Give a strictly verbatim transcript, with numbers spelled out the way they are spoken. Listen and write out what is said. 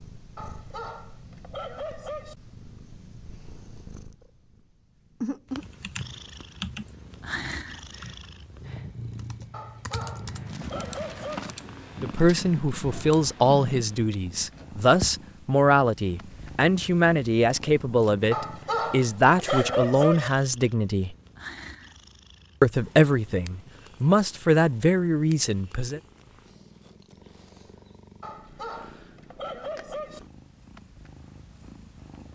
The person who fulfills all his duties, thus morality, and humanity as capable of it, is that which alone has dignity. The worth of everything must for that very reason possess.